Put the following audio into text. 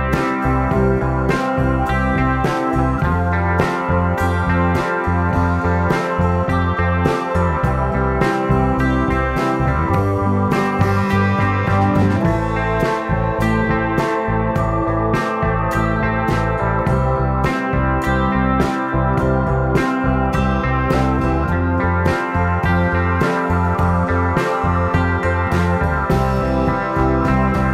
(no speech)